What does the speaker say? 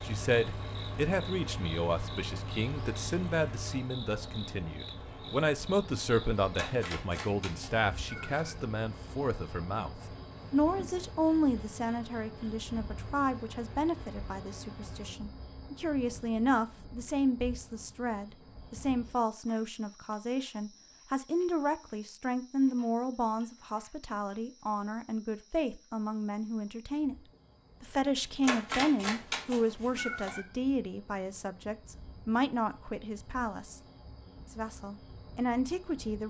She said, "It hath reached me, O auspicious King, that Sindbad the Seaman thus continued: When I smote the serpent on the head with my golden staff, she cast the man forth of her mouth." Nor is it only the sanitary condition of a tribe which has benefited by this superstition. Curiously enough, the same baseless dread, the same false notion of causation, has indirectly strengthened the moral bonds of hospitality, honor, and good faith among men who entertain it. The fetish king of Benin, who is worshipped as a deity by his subjects, might not quit his palace, his vessel. In antiquity, the